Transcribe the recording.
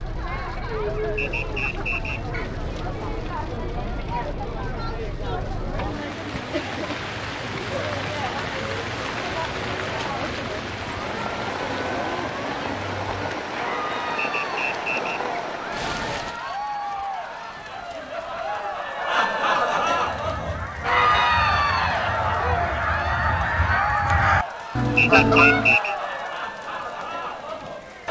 (no speech)